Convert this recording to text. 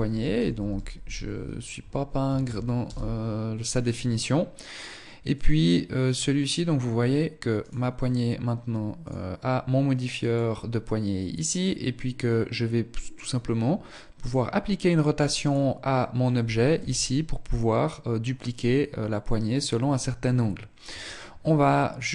poignet, donc je suis pas peindre dans sa définition. Et puis celui-ci, donc vous voyez que ma poignée maintenant a mon modifieur de poignée ici, et puis que je vais tout simplement pouvoir appliquer une rotation à mon objet ici pour pouvoir dupliquer la poignée selon un certain angle. On va